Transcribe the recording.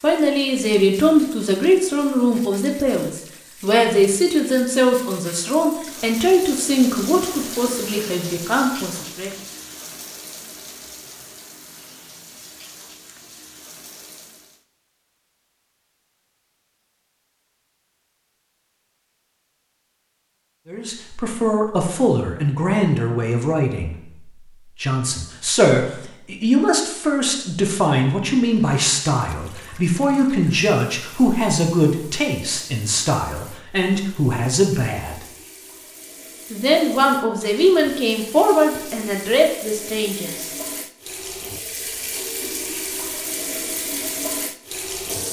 Finally, they returned to the great throne room of the palace, where they seated themselves on the throne and tried to think what could possibly have become of the dragon. Others prefer a fuller and grander way of writing. Johnson: Sir, you must first define what you mean by style before you can judge who has a good taste in style and who has a bad. Then one of the women came forward and addressed the strangers.